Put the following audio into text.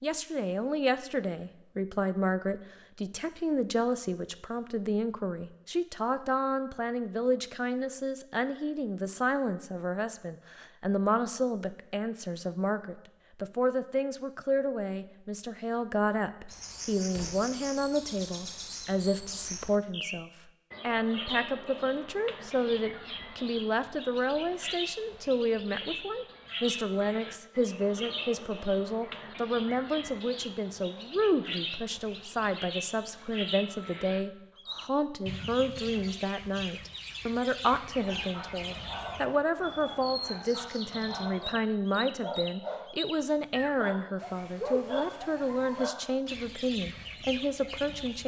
"Yesterday, only yesterday," replied Margaret, detecting the jealousy which prompted the inquiry. She talked on, planning village kindnesses, unheeding the silence of her husband and the monosyllabic answers of Margaret. Before the things were cleared away, Mr. Hale got up. He leaned one hand on the table as if to support himself. "And pack up the furniture so that it can be left at the railway station till we have met with one?" Mr. Lennox, his visit, his proposal, the remembrance of which had been so rudely pushed aside by the subsequent events of the day, haunted her dreams that night. Her mother ought to have been told that whatever her faults of discontent and repining might have been, it was an error in her father to have left her to learn his change of opinion and his approaching change